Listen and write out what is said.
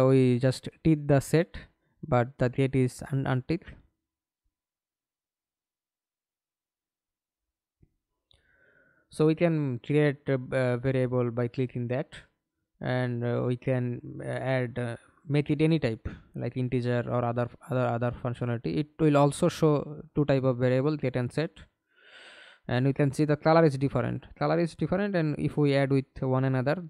So we just did the set, but the date is unticked. So we can create a variable by clicking that, and we can add make it any type like integer or other functionality. It will also show two type of variable, get and set, and we can see the color is different, and if we add with one another,